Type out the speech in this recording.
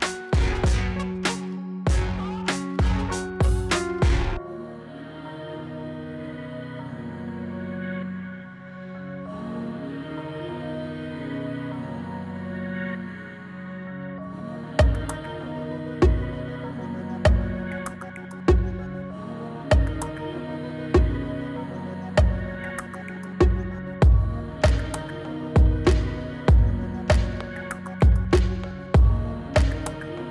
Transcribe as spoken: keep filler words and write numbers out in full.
(no speech)